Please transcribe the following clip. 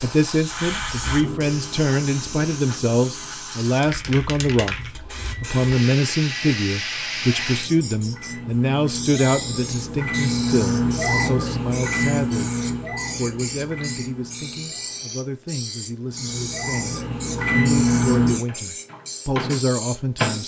At this instant the three friends turned, in spite of themselves, a last look on the rock, upon the menacing figure which pursued them, and now stood out with a distinctness still. Athos smiled sadly, for it was evident that he was thinking of other things as he listened to his friend, and moved toward De Winter. Pulses are oftentimes